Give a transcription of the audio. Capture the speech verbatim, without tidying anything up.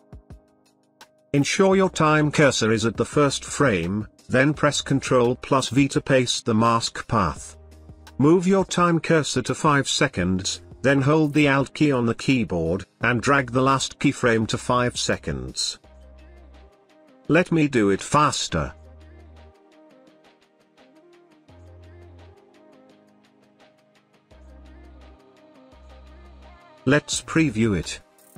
Ensure your time cursor is at the first frame, then press control plus V to paste the mask path. Move your time cursor to five seconds, then hold the Alt key on the keyboard, and drag the last keyframe to five seconds. Let me do it faster. Let's preview it.